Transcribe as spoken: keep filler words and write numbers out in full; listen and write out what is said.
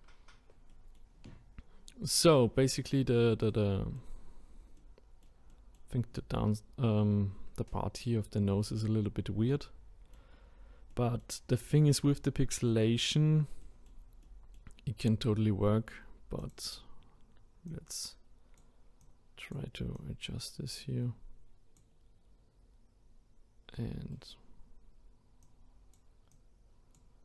So basically the the, the I think the down um, the part here of the nose is a little bit weird, but the thing is with the pixelation it can totally work. But let's try to adjust this here and